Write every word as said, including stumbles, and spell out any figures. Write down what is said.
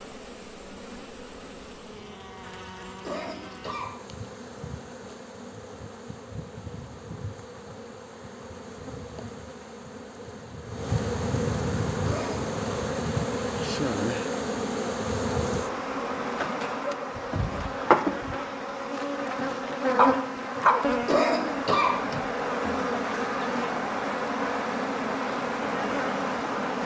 (no speech)